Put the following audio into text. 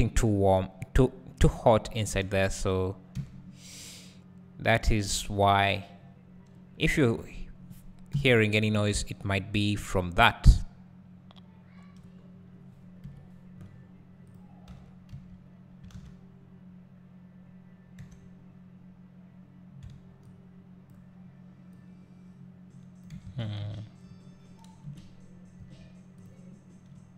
too warm, too hot inside there. So that is why if you're hearing any noise, it might be from that.